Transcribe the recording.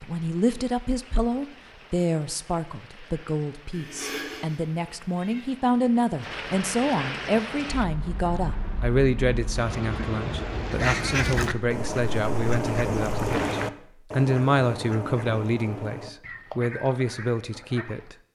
When he lifted up his pillow, there sparkled the gold piece. And the next morning he found another, and so on every time he got up. I really dreaded starting after lunch, but after some trouble to break the sledge out, we went ahead without a hitch. And in a mile or two recovered our leading place, with obvious ability to keep it.